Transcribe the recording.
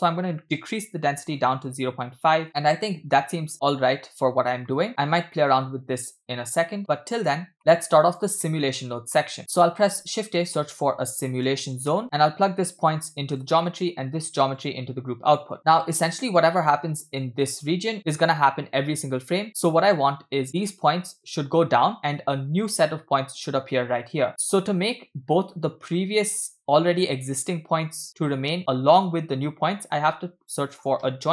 So I'm going to decrease the density down to 0.5, and I think that seems all right for what I'm doing. I might play around with this in a second, but till then, let's start off the simulation node section. So I'll press Shift-A, search for a simulation zone, and I'll plug this points into the geometry and this geometry into the group output. Now, essentially, whatever happens in this region is going to happen every single frame. So what I want is these points should go down and a new set of points should appear right here. So to make both the previous already existing points to remain along with the new points, I have to search for a joint